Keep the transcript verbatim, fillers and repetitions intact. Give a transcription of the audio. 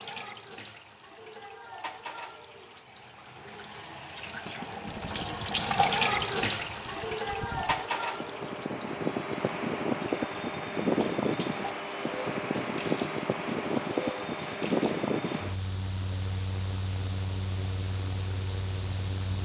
(no speech)